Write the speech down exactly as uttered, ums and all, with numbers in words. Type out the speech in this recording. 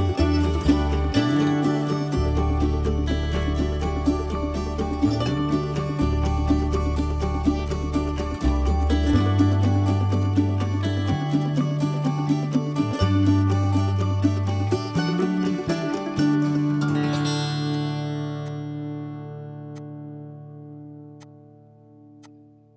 (no speech)